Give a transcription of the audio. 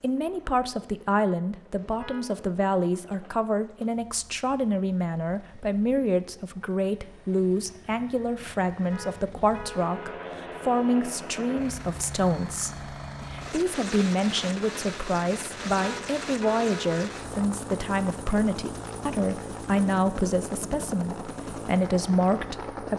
In many parts of the island, the bottoms of the valleys are covered in an extraordinary manner by myriads of great, loose, angular fragments of the quartz rock, forming streams of stones. These have been mentioned with surprise by every voyager since the time of Pernety. I now possess a specimen, and it is marked a